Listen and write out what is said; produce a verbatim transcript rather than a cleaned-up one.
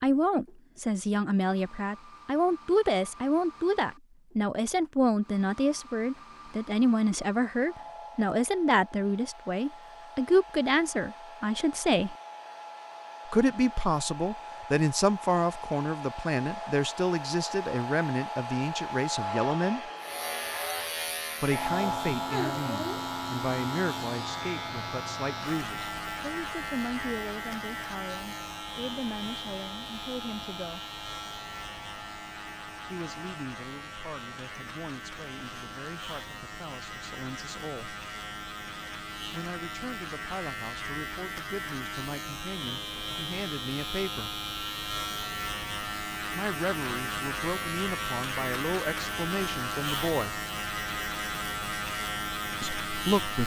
"I won't," says young Amelia Pratt. "I won't do this. I won't do that." Now isn't won't the naughtiest word that anyone has ever heard? Now isn't that the rudest way? A goop could answer, I should say. Could it be possible that in some far-off corner of the planet there still existed a remnant of the ancient race of yellow men? But a kind fate intervened, and by a miracle I escaped with but slight bruises. So he took the monkey away from the aquarium, gave the man a shilling, and told him to go. He was leading the little party that had worn its way into the very heart of the palace of Silensis Ol. When I returned to the pilot house to report the good news to my companion, he handed me a paper. My reveries were broken in upon by a low exclamation from the boy. "Look, the